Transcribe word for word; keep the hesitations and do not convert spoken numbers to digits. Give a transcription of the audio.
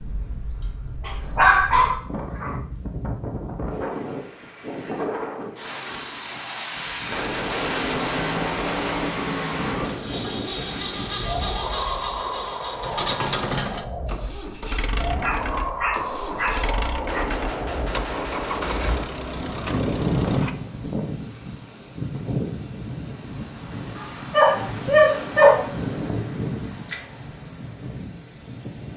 (no speech)